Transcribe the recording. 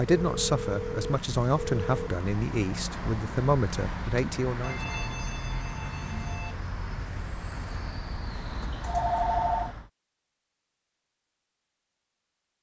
I did not suffer as much as I often have done in the East with the thermometer at 80 or 90.